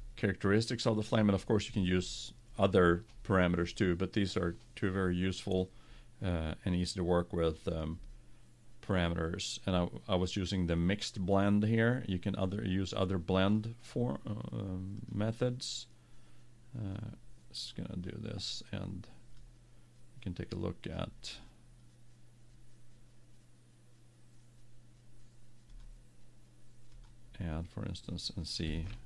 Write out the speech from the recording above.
characteristics of the flame, and of course you can use other parameters too, but these are two very useful and easy to work with parameters. And I was using the mixed blend here. You can use other blend methods. Just gonna do this, and you can take a look at for instance, and see